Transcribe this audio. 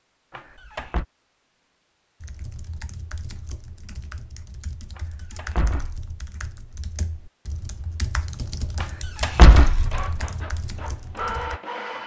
(no speech)